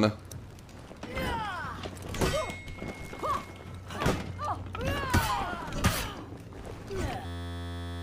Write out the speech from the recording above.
(no speech)